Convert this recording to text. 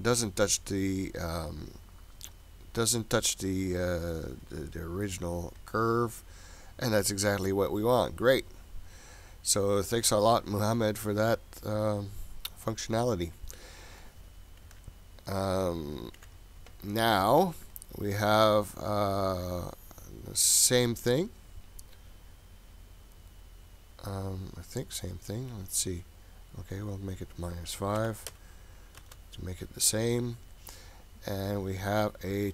doesn't touch the original curve, and that's exactly what we want. Great. So thanks a lot, Muhammad, for that functionality. Now we have the same thing. I think same thing. Let's see. Okay, we'll make it -5 to make it the same, and we have a